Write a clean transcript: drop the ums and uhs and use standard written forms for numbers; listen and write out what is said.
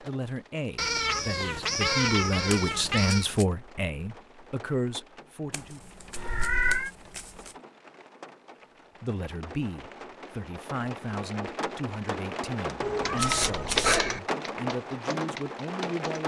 The letter A, that is, the Hebrew letter which stands for A, occurs 42. The letter B, 35,218, and so on, and that the Jews would only rebel